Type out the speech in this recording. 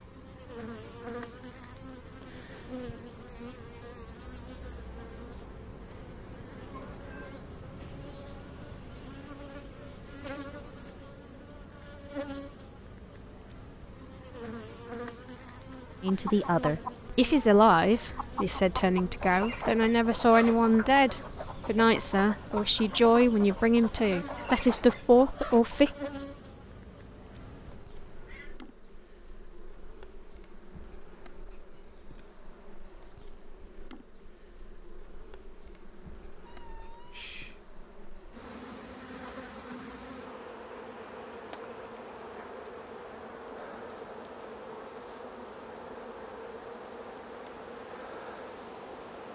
Into the other. If he's alive, he said, turning to go, then I never saw anyone dead. Good night, sir. I wish you joy when you bring him to. That is the 4th or 5th.